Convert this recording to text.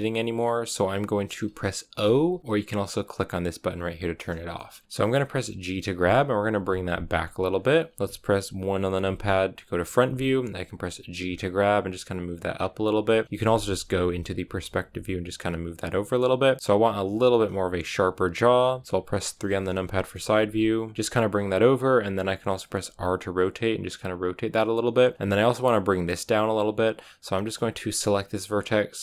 anymore, so I'm going to press O, or you can also click on this button right here to turn it off. So I'm going to press G to grab, and we're going to bring that back a little bit. Let's press 1 on the numpad to go to front view. I can press G to grab and just kind of move that up a little bit. You can also just go into the perspective view and just kind of move that over a little bit. So I want a little bit more of a sharper jaw, so I'll press 3 on the numpad for side view, just kind of bring that over, and then I can also press R to rotate and just kind of rotate that a little bit. And then I also want to bring this down a little bit, so I'm just going to select this vertex,